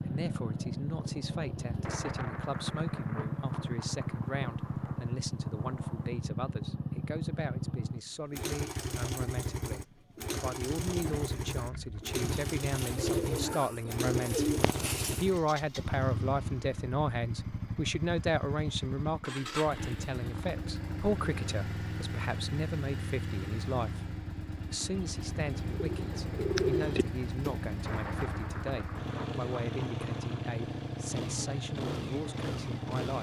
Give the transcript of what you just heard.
and therefore it is not his fate to have to sit in the club smoking room after his second round and listen to the wonderful deeds of others. It goes about its business solidly and unromantically. By the ordinary laws of chance, it achieves every now and then something startling and romantic. If you or I had the power of life and death in our hands, we should no doubt arrange some remarkably bright and telling effects. Our cricketer has perhaps never made 50 in his life. As soon as he stands at the wickets, he knows that he is not going to make 50 today, by way of indicating a sensational divorce case in high life.